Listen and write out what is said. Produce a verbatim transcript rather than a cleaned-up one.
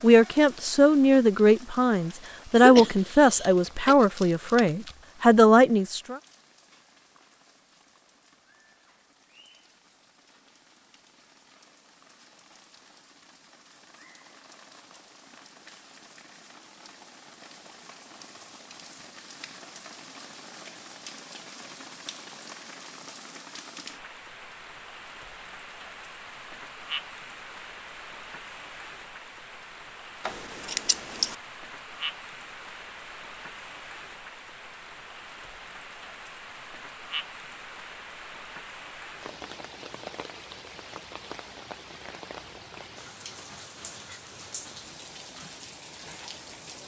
We are camped so near the great pines that I will confess I was powerfully afraid. Had the lightning struck...